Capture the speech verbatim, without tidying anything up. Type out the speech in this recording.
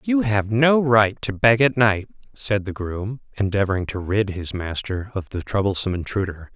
"You have no right to beg at night," said the groom, endeavoring to rid his master of the troublesome intruder.